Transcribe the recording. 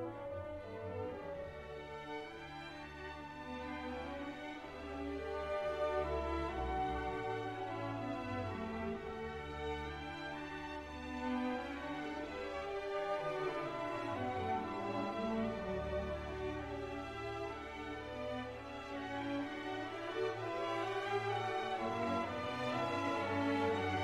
(no speech)